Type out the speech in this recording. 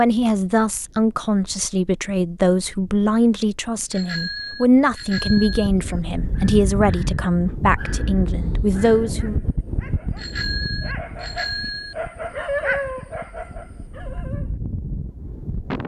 when he has thus unconsciously betrayed those who blindly trust in him, when nothing can be gained from him, and he is ready to come back to England with those who...